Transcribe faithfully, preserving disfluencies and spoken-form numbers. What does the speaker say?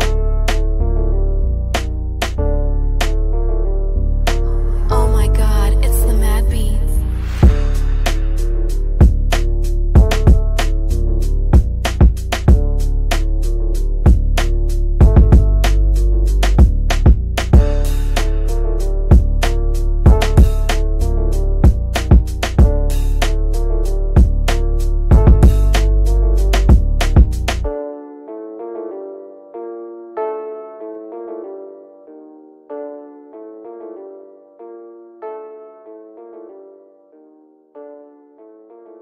(no speech)